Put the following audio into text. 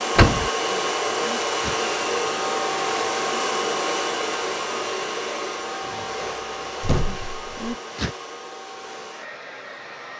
(no speech)